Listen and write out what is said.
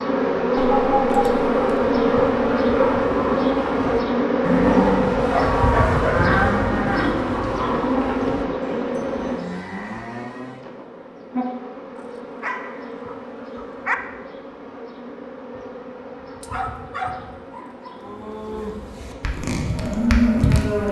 (no speech)